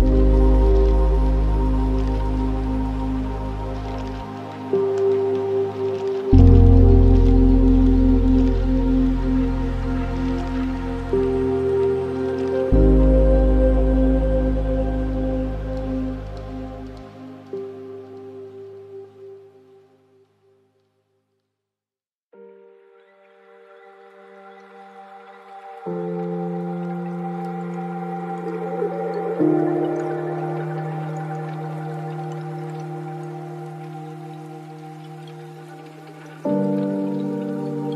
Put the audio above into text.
(no speech)